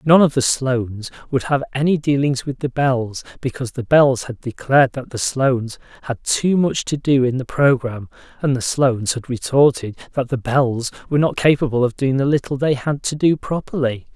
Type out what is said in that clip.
None of the Sloanes would have any dealings with the Bells because the Bells had declared that the Sloanes had too much to do in the programme, and the Sloanes had retorted that the Bells were not capable of doing the little they had to do properly.